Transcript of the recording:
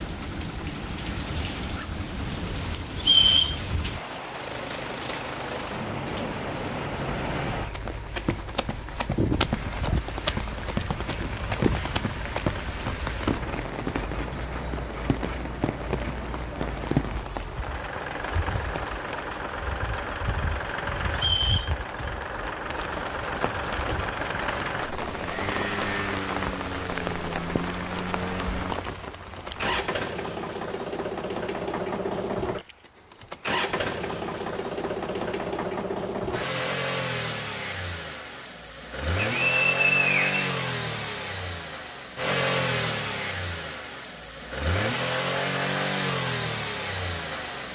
(no speech)